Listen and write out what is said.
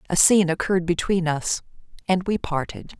A scene occurred between us, and we parted.